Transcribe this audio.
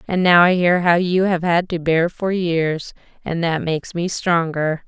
And now I hear how you have had to bear for years, and that makes me stronger.